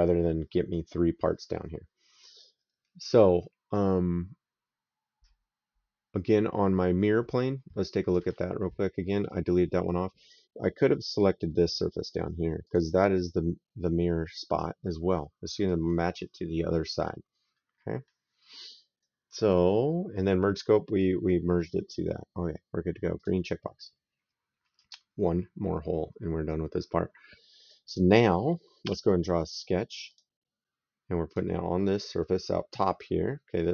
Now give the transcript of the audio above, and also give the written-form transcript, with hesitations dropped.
rather than get me 3 parts down here. So again, on my mirror plane, let's take a look at that real quick. Again, I deleted that one off. I could have selected this surface down here because that is the mirror spot as well. It's going to match it to the other side. Okay. So, and then merge scope, we merged it to that. Okay, we're good to go. Green checkbox. 1 more hole and we're done with this part. So now let's go and draw a sketch. And we're putting it on this surface out top here. Okay,